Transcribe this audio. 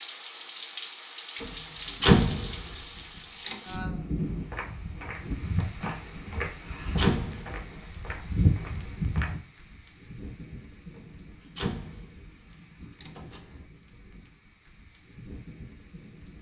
Um,